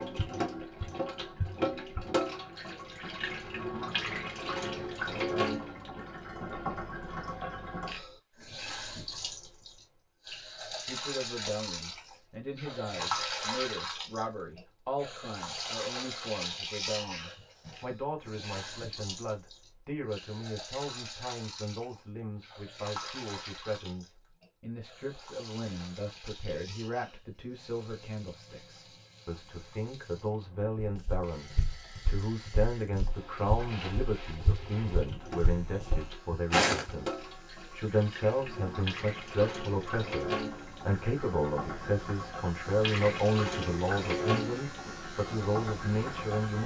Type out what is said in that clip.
Hatred of rebellion, and in his eyes, murder, robbery, all crimes are only forms of rebellion. My daughter is my flesh and blood, dearer to me 1,000 times than those limbs which by cruelty threatens. In the strips of linen thus prepared, he wrapped the 2 silver candlesticks. Was to think that those valiant barons, to whose stand against the crown the liberties of England were indebted for their resistance, should themselves have been such dreadful oppressors, and capable of excesses contrary not only to the laws of England, but to those of nature and humanity.